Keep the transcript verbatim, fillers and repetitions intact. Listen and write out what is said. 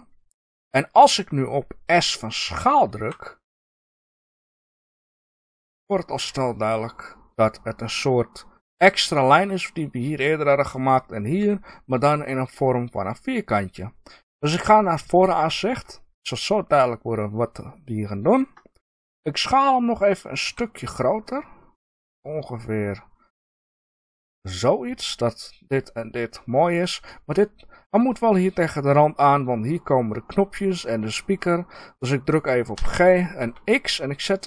En als ik nu op S van schaal druk, wordt het al snel duidelijk dat het een soort extra lijn is die we hier eerder hadden gemaakt en hier, maar dan in een vorm van een vierkantje. Dus ik ga naar het vooruitzicht. Het zal zo duidelijk worden wat we hier gaan doen. Ik schaal hem nog even een stukje groter. Ongeveer zoiets, dat dit en dit mooi is. Maar dit, hij moet wel hier tegen de rand aan, want hier komen de knopjes en de speaker. Dus ik druk even op G en X en ik zet